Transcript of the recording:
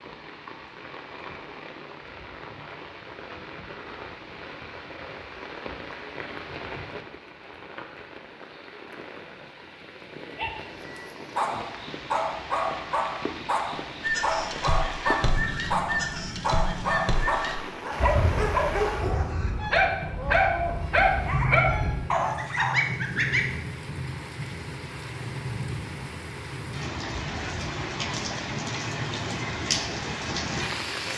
(no speech)